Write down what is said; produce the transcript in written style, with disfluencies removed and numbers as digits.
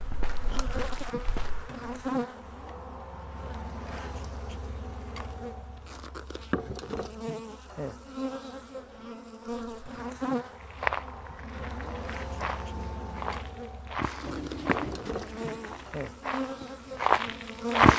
Evet. Evet.